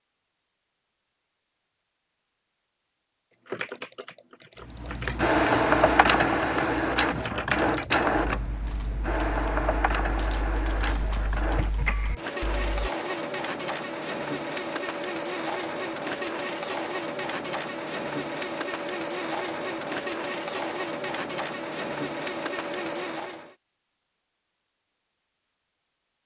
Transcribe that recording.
(no speech)